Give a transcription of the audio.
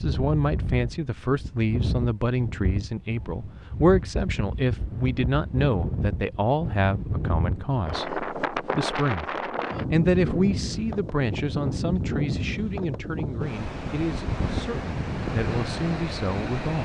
as one might fancy the first leaves on the budding trees in April were exceptional if we did not know that they all have a common cause, the spring, and that if we see the branches on some trees shooting and turning green, it is certain that it will soon be so with all.